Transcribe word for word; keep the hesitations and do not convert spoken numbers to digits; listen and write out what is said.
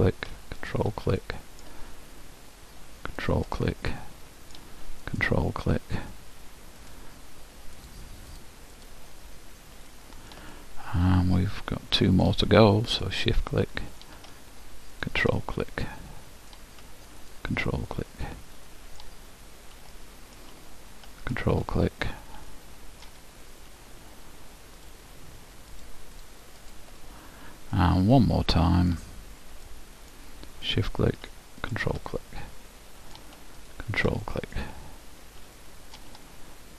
click, control click, control click, control click. And we've got two more to go, so shift click, control click, control click, control click. And one more time, shift click, control click, control click,